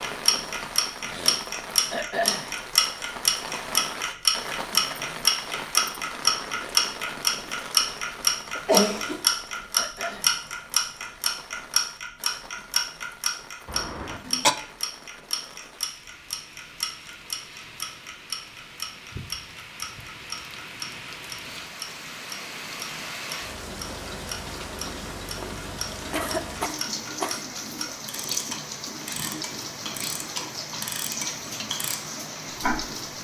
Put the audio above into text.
(no speech)